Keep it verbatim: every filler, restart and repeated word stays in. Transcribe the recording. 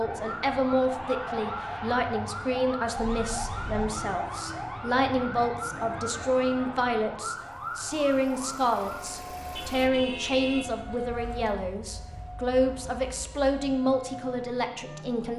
and ever more thickly lightnings green as the mists themselves. Lightning bolts of destroying violets, searing scarlets, tearing chains of withering yellows, globes of exploding multicoloured electric ink and